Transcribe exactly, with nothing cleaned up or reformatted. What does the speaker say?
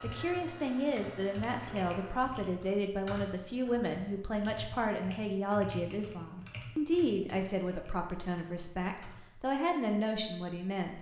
The curious thing is, that in that tale the prophet is aided by one of the few women who play much part in the hagiology of Islam. "Indeed!" I said with a proper tone of respect, though I hadn't a notion what he meant.